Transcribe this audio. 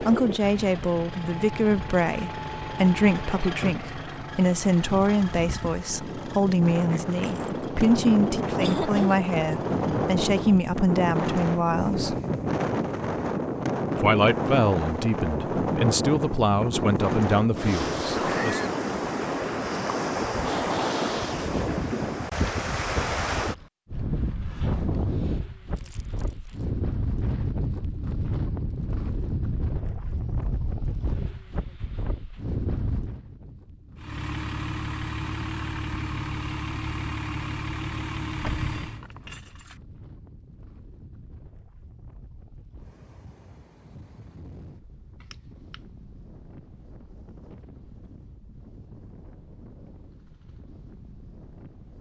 Uncle J.J. bawled The Vicar of Bray and Drink, Puppy, Drink in a stentorian bass voice, holding me on his knee, pinching, tickling, pulling my hair, and shaking me up and down between whiles. Twilight fell and deepened, and still the plows went up and down the fields.